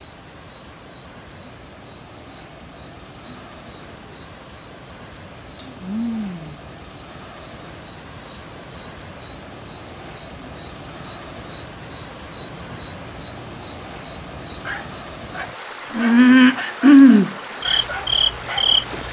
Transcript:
(no speech)